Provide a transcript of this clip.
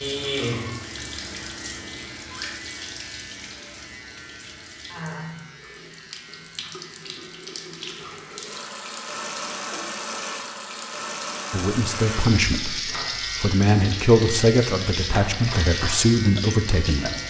I witnessed their punishment, for the man had killed the Sagoth of the detachment that had pursued and overtaken them.